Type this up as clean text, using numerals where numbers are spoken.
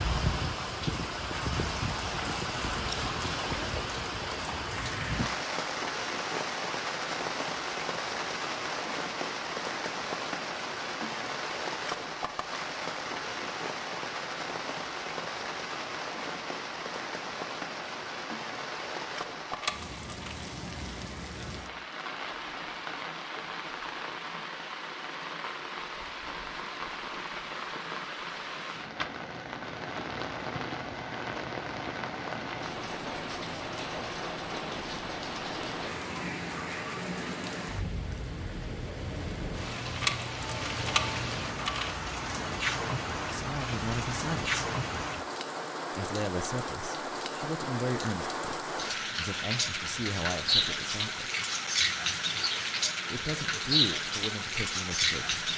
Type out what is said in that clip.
As Layla said this, she looked at me very earnestly, as if anxious to see how I accepted this offer. A pleasant breeze for women to take the initiative,